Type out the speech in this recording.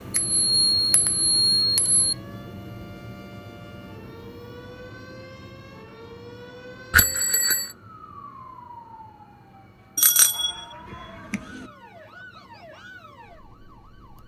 (no speech)